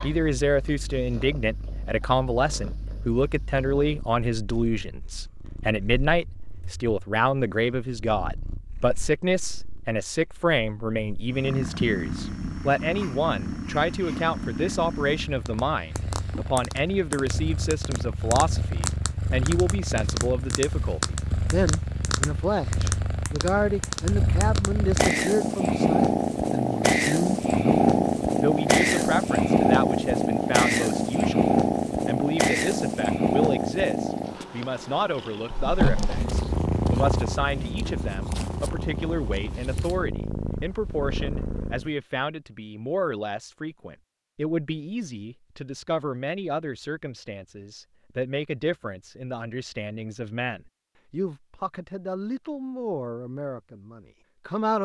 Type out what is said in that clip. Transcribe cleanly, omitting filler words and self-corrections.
Neither is Zarathustra indignant at a convalescent who looketh tenderly on his delusions, and at midnight stealeth round the grave of his God. But sickness and a sick frame remain even in his tears. Let any one try to account for this operation of the mind upon any of the received systems of philosophy, and he will be sensible of the difficulty. Then, in a flash, the guard and the cabman disappeared from sight. Though we give a preference to that which has been found most usual, and believe that this effect will exist, we must not overlook the other effects. We must assign to each of them a particular weight and authority, in proportion as we have found it to be more or less frequent. It would be easy to discover many other circumstances that make a difference in the understandings of men. You've pocketed a little more American money. Come out